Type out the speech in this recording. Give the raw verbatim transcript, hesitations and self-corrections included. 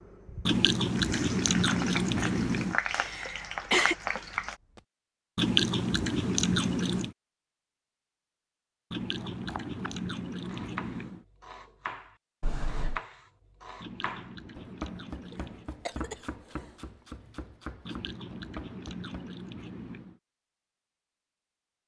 (no speech)